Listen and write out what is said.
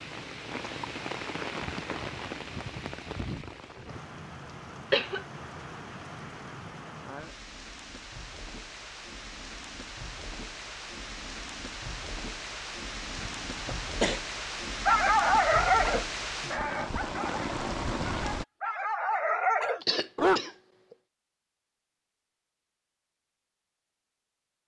(no speech)